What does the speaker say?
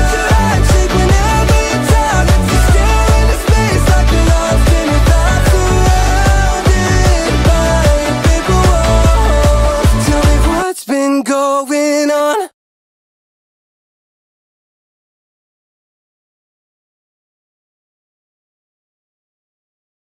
(no speech)